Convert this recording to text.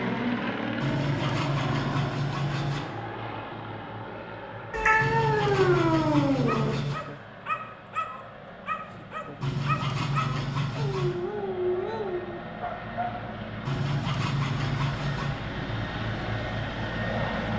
(no speech)